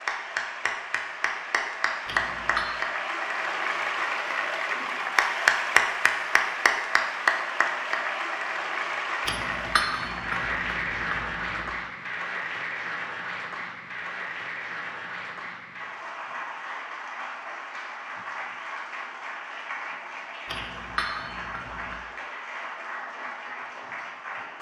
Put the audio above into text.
(no speech)